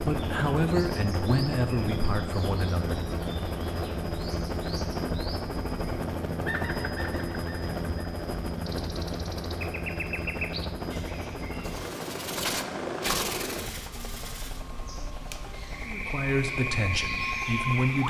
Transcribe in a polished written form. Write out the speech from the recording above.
But however and whenever we part from one another, requires attention, even when you